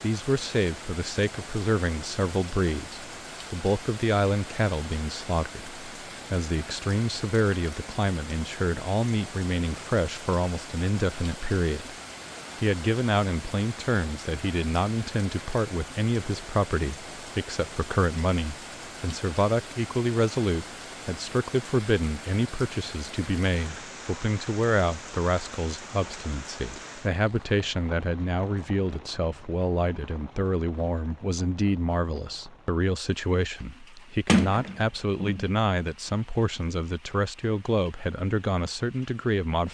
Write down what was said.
These were saved for the sake of preserving several breeds, the bulk of the island cattle being slaughtered, as the extreme severity of the climate ensured all meat remaining fresh for almost an indefinite period. He had given out in plain terms that he did not intend to part with any of his property, except for current money, and Servadac, equally resolute, had strictly forbidden any purchases to be made, hoping to wear out the rascal's obstinacy. The habitation that had now revealed itself well lighted and thoroughly warm was indeed marvelous, a real situation. He could not absolutely deny that some portions of the terrestrial globe had undergone a certain degree of modification